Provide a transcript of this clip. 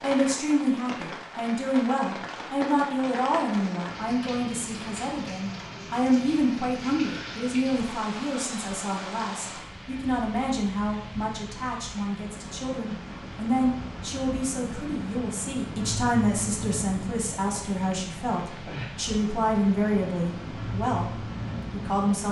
I am extremely happy. I am doing well. I am not ill at all anymore. I am going to see Cosette again. I am even quite hungry. It is nearly 5 years since I saw her last. You cannot imagine how much attached one gets to children. And then she will be so pretty, you will see. Each time that Sister Simplice asked her how she felt, she replied invariably, well, he called himself